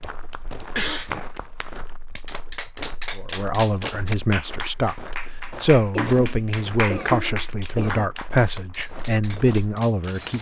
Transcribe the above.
where Oliver and his master stopped. So, groping his way cautiously through the dark passage, and bidding Oliver keep